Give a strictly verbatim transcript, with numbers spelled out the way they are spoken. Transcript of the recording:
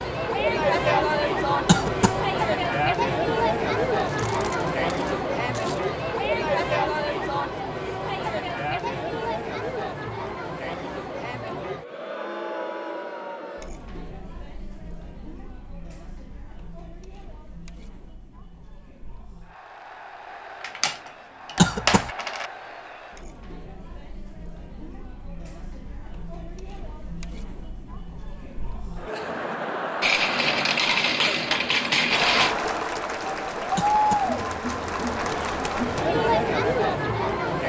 (no speech)